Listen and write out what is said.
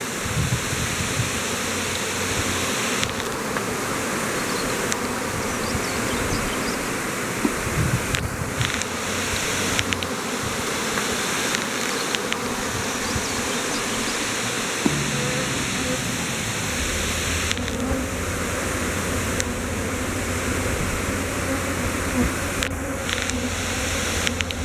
(no speech)